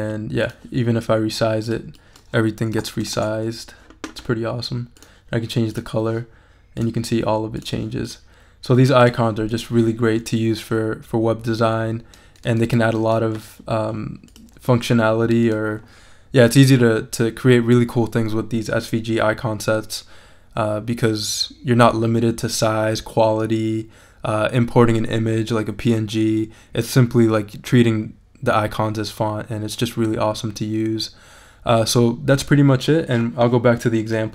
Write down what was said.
And yeah, even if I resize it, everything gets resized. It's pretty awesome. I can change the color and you can see all of it changes. So these icons are just really great to use for web design, and they can add a lot of functionality, or yeah, it's easy to create really cool things with these SVG icon sets because you're not limited to size, quality, importing an image like a PNG. It's simply like treating the icons as font, and it's just really awesome to use. So that's pretty much it, and I'll go back to the example.